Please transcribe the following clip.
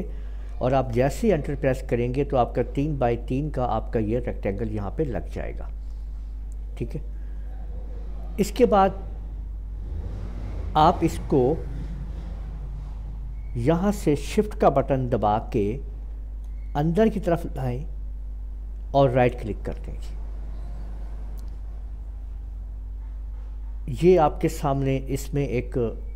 और आप जैसे ही एंटर प्रेस करेंगे तो आपका 3x3 का आपका ये रेक्टेंगल यहाँ पे लग जाएगा। ठीक है, इसके बाद आप इसको यहाँ से शिफ्ट का बटन दबा के अंदर की तरफ लाएं और राइट क्लिक कर देंगे। ये आपके सामने इसमें एक